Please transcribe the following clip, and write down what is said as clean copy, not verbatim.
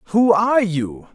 Who are you?